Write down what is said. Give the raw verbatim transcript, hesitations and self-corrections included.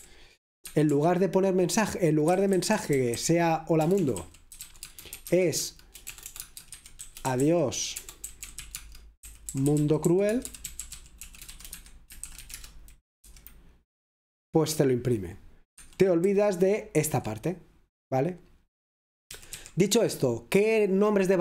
en lugar de poner mensaje, en lugar de mensaje sea hola mundo, es adiós mundo cruel, pues te lo imprime. Te olvidas de esta parte, ¿vale? Dicho esto, ¿qué nombres de